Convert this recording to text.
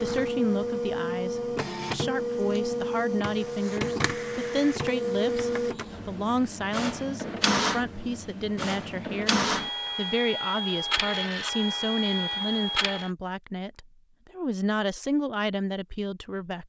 The searching look of the eyes, the sharp voice, the hard, knotty fingers, the thin, straight lips, the long silences, and the front piece that didn't match her hair, the very obvious parting that seemed sewn in with linen thread on black net. There was not a single item that appealed to Rebecca.